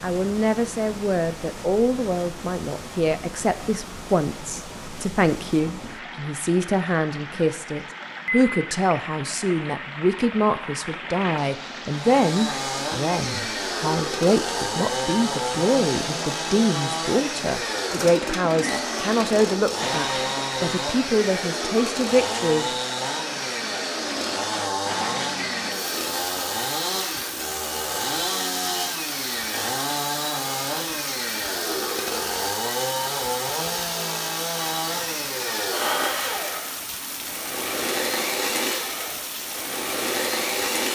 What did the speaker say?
I will never say a word that all the world might not hear, except this once, to thank you." And he seized her hand and kissed it. Who could tell how soon that wicked Marquis would die, and then, how great would not be the glory of the Dean's daughter? The great powers cannot overlook the fact that a people that has tasted victory